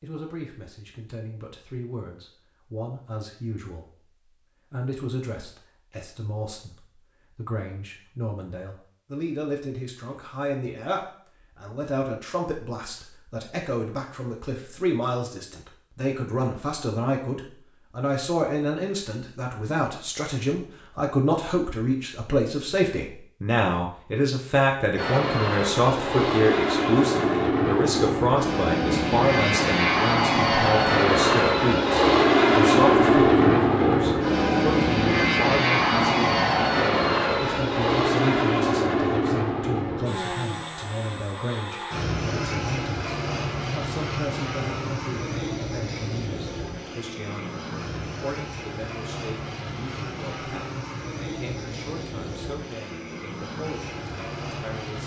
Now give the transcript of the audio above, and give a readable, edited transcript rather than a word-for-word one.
It was a brief message containing but 3 words: "One as usual," and it was addressed "Esther Mawson, The Grange, Normandale." The leader lifted his trunk high in the air and let out a trumpet blast that echoed back from the cliff 3 miles distant. They could run faster than I could, and I saw in an instant that without stratagem I could not hope to reach a place of safety. Now, it is a fact that if one can wear soft footgear exclusively, the risk of frostbite is far less than if one must compel to wear stiff boots. For soft footgear, of course, the foot can move far more easily than the it would be absolutely necessary to have some tool close at hand to Normandale Grange and its inhabitants, to have some person present everywhere prepared for news. Christian, according to the medical statement, usually well kept, came in a short time so bad that the whole of the town entirely